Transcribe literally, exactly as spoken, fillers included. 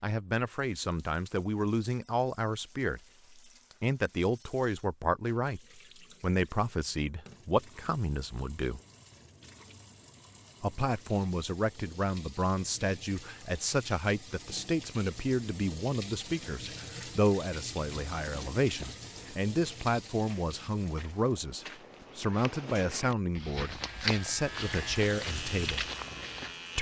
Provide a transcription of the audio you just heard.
I have been afraid sometimes that we were losing all our spirit, and that the old Tories were partly right when they prophesied what communism would do. A platform was erected round the bronze statue at such a height that the statesman appeared to be one of the speakers, though at a slightly higher elevation, and this platform was hung with roses, surmounted by a sounding board, and set with a chair and table.